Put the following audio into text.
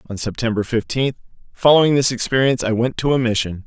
On September 15th, following this experience, I went to a mission.